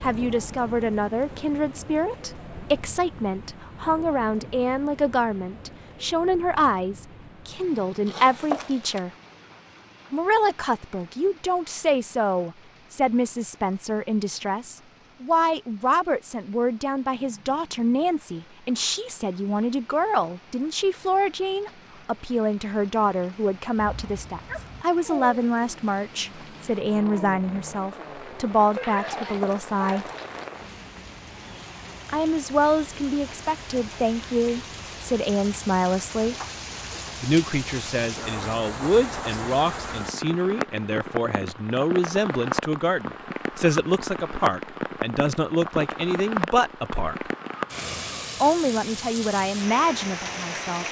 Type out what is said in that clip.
Have you discovered another kindred spirit? Excitement hung around Anne like a garment, shone in her eyes, kindled in every feature. "Marilla Cuthbert, you don't say so," said Mrs. Spencer in distress. "Why, Robert sent word down by his daughter Nancy, and she said you wanted a girl. Didn't she, Flora Jane?" appealing to her daughter, who had come out to the steps. "I was 11 last March," said Anne, resigning herself to bald facts with a little sigh. "I am as well as can be expected, thank you," said Anne smilelessly. The new creature says it is all woods and rocks and scenery and therefore has no resemblance to a garden. Says it looks like a park and does not look like anything but a park. "Only let me tell you what I imagine about myself,"